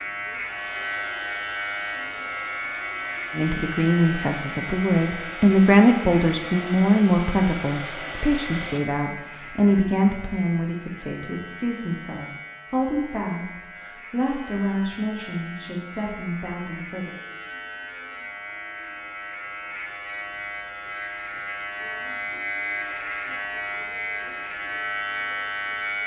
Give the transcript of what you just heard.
Into the green recesses of the wood, and the granite boulders grew more and more plentiful. His patience gave out, and he began to plan what he could say to excuse himself. Holding fast, lest a rash motion should set him bounding further.